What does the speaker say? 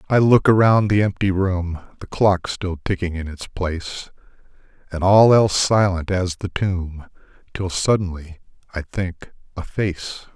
I look around the empty room, the clock still ticking in its place, and all else silent as the tomb, till suddenly I think a face.